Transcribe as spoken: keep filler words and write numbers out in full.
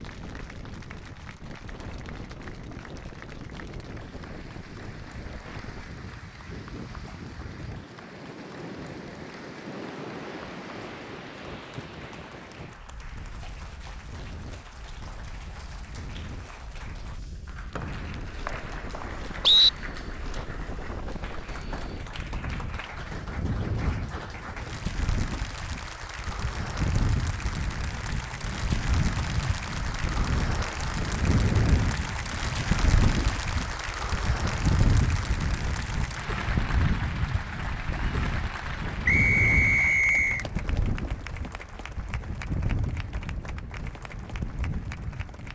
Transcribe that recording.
(no speech)